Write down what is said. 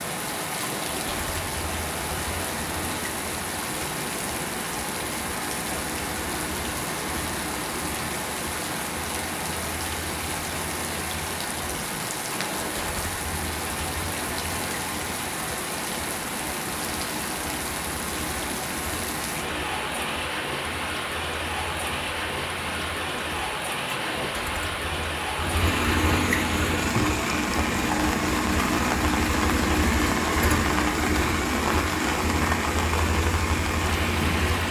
(no speech)